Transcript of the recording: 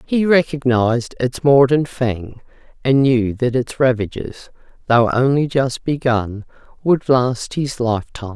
He recognised its mordant fang, and knew that its ravages, though only just begun, would last his lifetime.